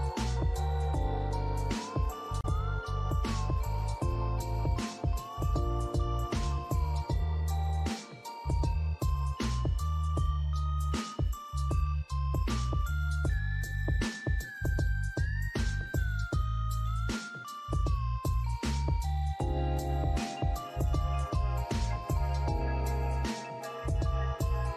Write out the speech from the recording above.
(no speech)